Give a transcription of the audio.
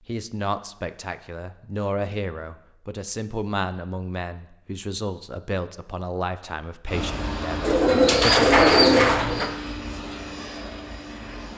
He is not spectacular, nor a hero, but a simple man among men, whose results are built upon a lifetime of patient endeavor.